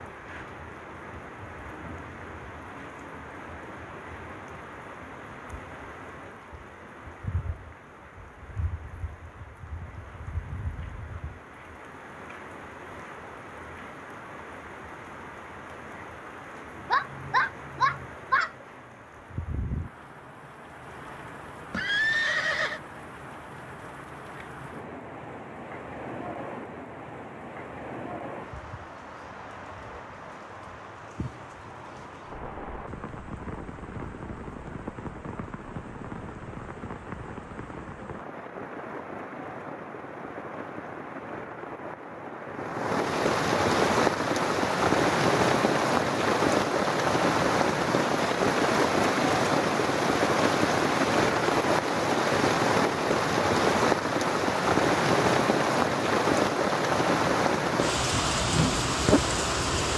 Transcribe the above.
(no speech)